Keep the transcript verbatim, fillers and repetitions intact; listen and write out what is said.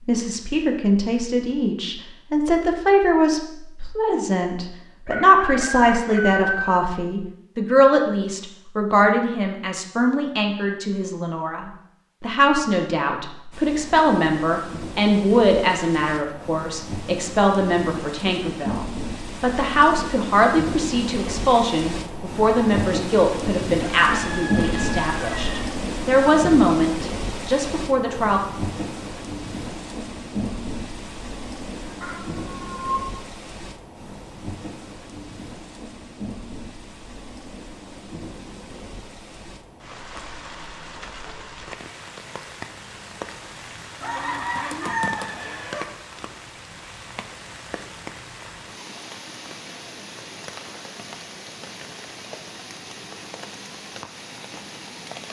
Missus Peterkin tasted each and said the flavor was pleasant, but not precisely that of coffee. The girl, at least, regarded him as firmly anchored to his Lenora. The House, no doubt, could expel a member, and would, as a matter of course, expel the member for Tankerville. But the House could hardly proceed to expulsion before the member's guilt could have been absolutely established. There was a moment, just before the trial.